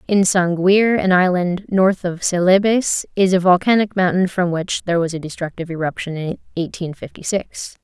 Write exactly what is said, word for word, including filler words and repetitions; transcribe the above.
In Sangüir, an island north of Celebes, is a volcanic mountain from which there was a destructive eruption in eighteen fifty-six.